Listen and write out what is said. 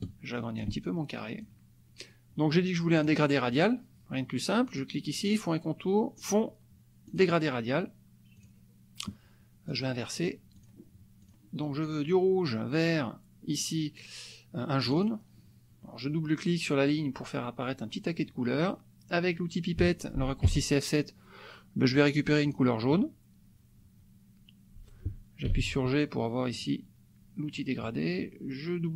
J'agrandis un petit peu mon carré. Donc j'ai dit que je voulais un dégradé radial, rien de plus simple. Je clique ici, fond et contour, fond, dégradé radial. Je vais inverser. Donc je veux du rouge vers ici un jaune. Alors, je double-clique sur la ligne pour faire apparaître un petit taquet de couleurs. Avec l'outil pipette, le raccourci CF7, je vais récupérer une couleur jaune. J'appuie sur G pour avoir ici l'outil dégradé. Je double